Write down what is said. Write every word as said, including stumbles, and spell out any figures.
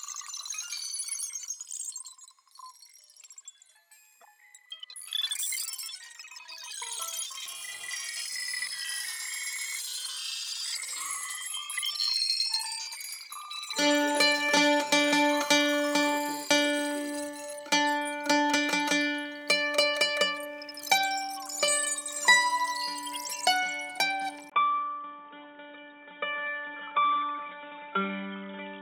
(no speech)